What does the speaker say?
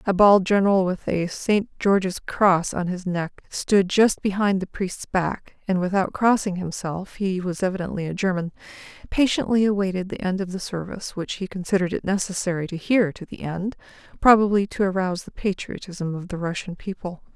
A bald general with a St. George's cross on his neck stood just behind the priest's back, and without crossing himself, he was evidently a German, patiently awaited the end of the service, which he considered it necessary to hear to the end, probably to arouse the patriotism of the Russian people.